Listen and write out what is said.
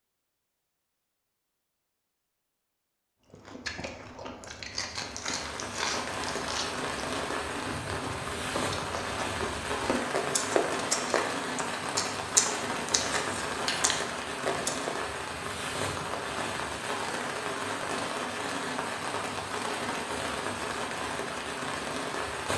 (no speech)